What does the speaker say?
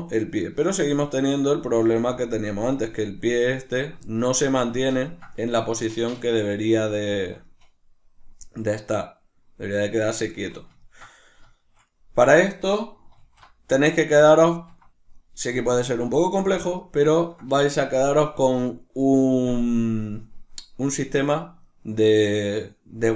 el pie. Pero seguimos teniendo el problema que teníamos antes, que el pie este no se mantiene en la posición que debería de estar. Debería de quedarse quieto. Para esto tenéis que quedaros, sé que puede ser un poco complejo, pero vais a quedaros con un sistema de